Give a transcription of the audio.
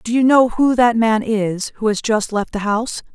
Do you know who that man is who has just left the house?